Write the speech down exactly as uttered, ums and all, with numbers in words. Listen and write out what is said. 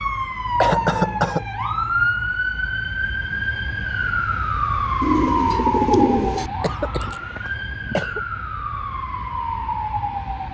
(no speech)